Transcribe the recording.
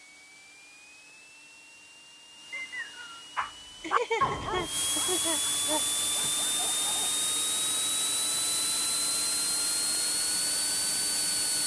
(no speech)